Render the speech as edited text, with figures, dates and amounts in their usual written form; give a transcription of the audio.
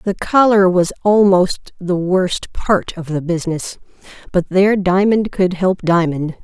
The collar was almost the worst part of the business, but there Diamond could help Diamond.